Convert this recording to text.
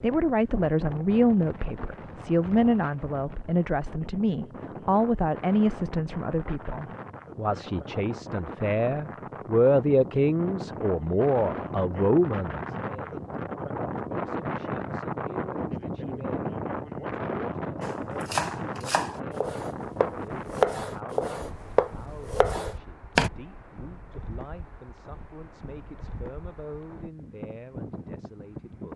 They were to write the letters on real notepaper, seal them in an envelope, and address them to me, all without any assistance from other people. Was she chaste and fair, worthy a king's, or more a Roman's? Make its firm abode in bare and desolated woods.